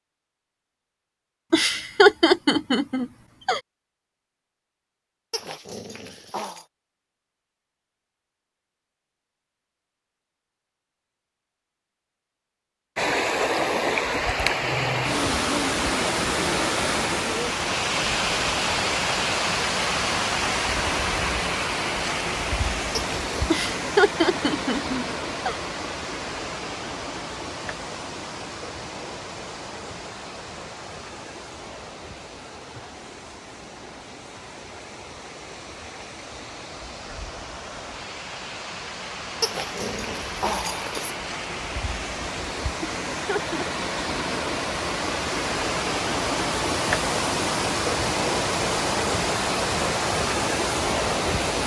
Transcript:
(no speech)